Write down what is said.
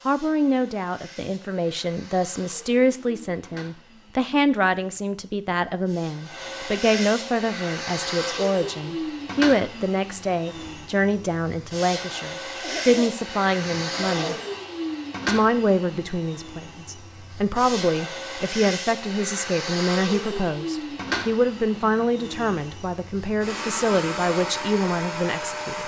Harboring no doubt of the information thus mysteriously sent him, the handwriting seemed to be that of a man, but gave no further hint as to its origin. Hewitt, the next day, journeyed down into Lancashire, Sidney supplying him with money. His mind wavered between these plans, and probably, if he had effected his escape in the manner he proposed, he would have been finally determined by the comparative facility by which either might have been executed.